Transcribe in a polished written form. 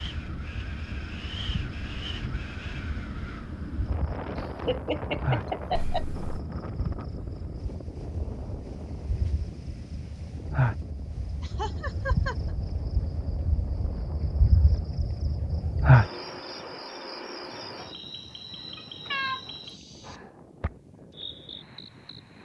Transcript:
(no speech)